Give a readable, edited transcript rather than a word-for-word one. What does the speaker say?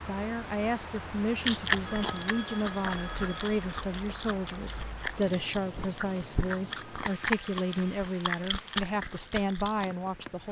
"Sire, I ask your permission to present the Legion of Honor to the bravest of your soldiers," said a sharp, precise voice, articulating every letter. "I have to stand by and watch the whole